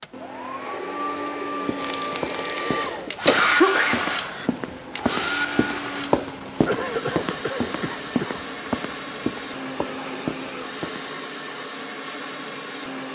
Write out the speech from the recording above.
(no speech)